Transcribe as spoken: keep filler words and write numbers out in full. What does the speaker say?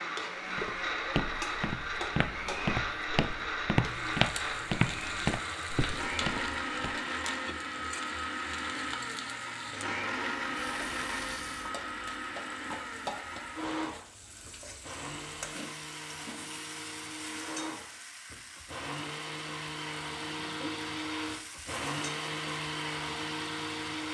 (no speech)